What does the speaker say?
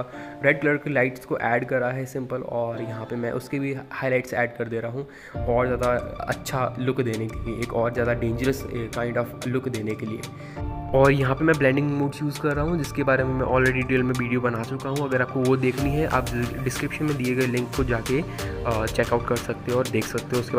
Red colour की lights को add करा है सिंपल, और यहाँ पे मैं उसके भी हाइलाइट्स ऐड कर दे रहा हूँ और ज़्यादा अच्छा लुक देने के लिए, एक और ज़्यादा डेंजरस काइंड ऑफ लुक देने के लिए। और यहाँ पे मैं ब्लेंडिंग मोड्स यूज़ कर रहा हूँ, जिसके बारे में मैं ऑलरेडी डिटेल में वीडियो बना चुका हूँ। अगर आपको वो देखनी है आप डिस्क्रिप्शन में दिए गए लिंक को जाके चेकआउट कर सकते हो और देख सकते हो। उसके